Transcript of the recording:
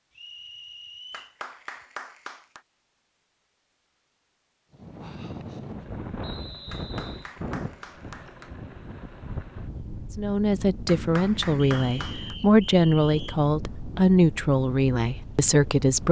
It's known as a differential relay, more generally called a neutral relay. The circuit is